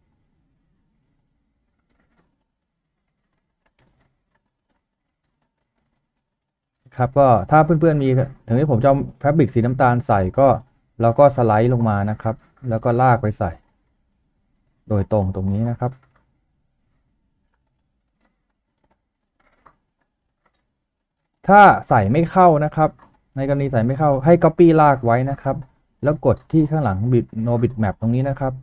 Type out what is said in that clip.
ครับก็ถ้าเพื่อนๆมีถึงที่ผมจะแฟบริกสีน้ำตาลใส่ก็เราก็สไลด์ลงมานะครับแล้วก็ลากไปใส่โดยตรงตรงนี้นะครับถ้าใส่ไม่เข้านะครับในกรณีใส่ไม่เข้าให้ Copy ลากไว้นะครับแล้วกดที่ข้างหลังNo Bitmap ตรงนี้นะครับ